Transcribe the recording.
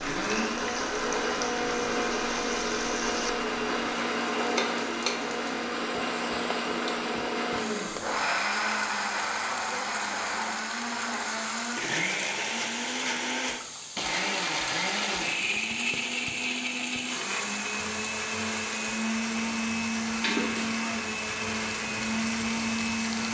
(no speech)